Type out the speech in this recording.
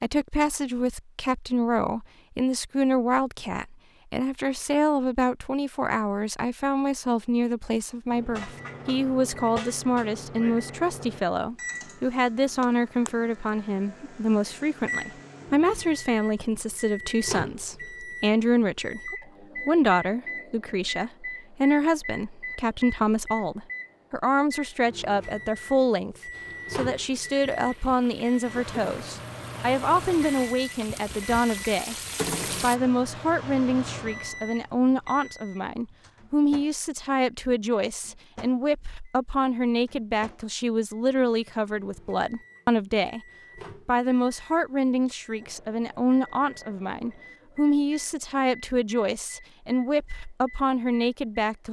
I took passage with Captain Rowe in the schooner Wildcat, and after a sail of about 24 hours, I found myself near the place of my birth. He who was called the smartest and most trusty fellow, who had this honor conferred upon him the most frequently. My master's family consisted of 2 sons, Andrew and Richard, 1 daughter, Lucretia, and her husband, Captain Thomas Auld. Her arms were stretched up at their full length, so that she stood upon the ends of her toes. I have often been awakened at the dawn of day by the most heart-rending shrieks of an aunt of mine, whom he used to tie up to a joist and whip upon her naked back till she was literally covered with blood. Dawn of day, by the most heart-rending shrieks of an aunt of mine, whom he used to tie up to a joist and whip upon her naked back till